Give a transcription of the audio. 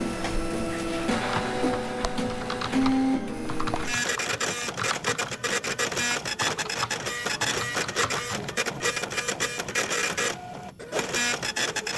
(no speech)